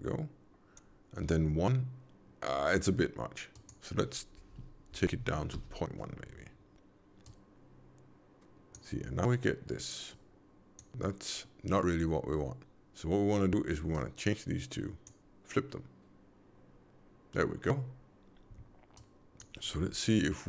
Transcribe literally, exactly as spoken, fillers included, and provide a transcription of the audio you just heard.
Go. And then one. Uh, it's a bit much. So let's take it down to zero point one maybe. See, and now we get this. That's not really what we want. So what we want to do is we want to change these two. Flip them. There we go. So let's see if